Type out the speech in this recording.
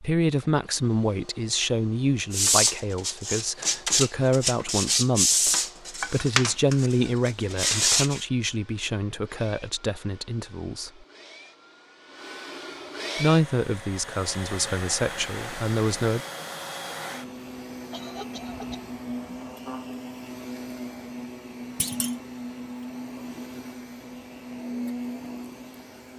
Period of maximum wait is shown usually by Kale's figures to occur about once a month, but it is generally irregular and cannot usually be shown to occur at definite intervals. Neither of these cousins was homosexual, and there was no